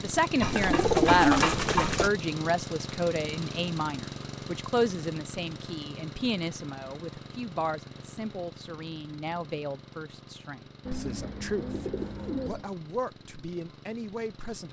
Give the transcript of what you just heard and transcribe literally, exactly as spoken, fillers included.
The second appearance of the latter is with urging restless coda in A minor, which closes in the same key and pianissimo with a few bars of the simple, serene, now veiled first string. This is a truth. What a work to be in any way present